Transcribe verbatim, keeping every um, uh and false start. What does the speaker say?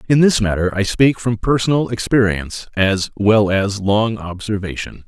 In this matter I speak from personal experience as well as long observation.